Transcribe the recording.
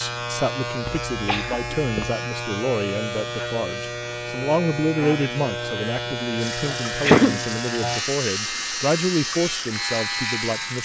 sat looking fixedly by turns at Mr. Lorry and at Defarge. Some long obliterated marks of an actively imprinted intelligence in the middle of the forehead gradually forced themselves to the black